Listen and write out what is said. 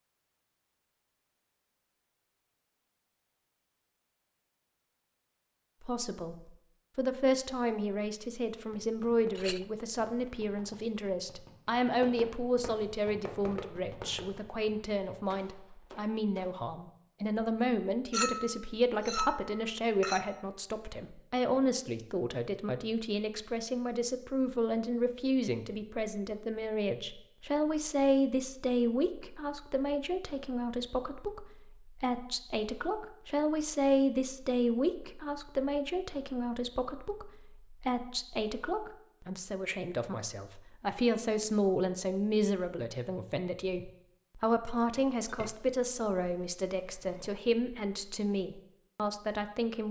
Possible. For the first time he raised his head from his embroidery with a sudden appearance of interest. I am only a poor solitary deformed wretch with a quaint turn of mind. I mean no harm. In another moment he would have disappeared like a puppet in a show if I had not stopped him. I honestly thought I did my duty in expressing my disapproval and in refusing to be present at the marriage. "Shall we say this day week?" asked the Major, taking out his pocket-book. "At 8 o'clock? Shall we say this day week?" asked the Major, taking out his pocket-book. "At 8 o'clock?" I'm so ashamed of myself. I feel so small and so miserable at having offended you. Our parting has caused bitter sorrow, Mr. Dexter, to him and to me. Ask that I think him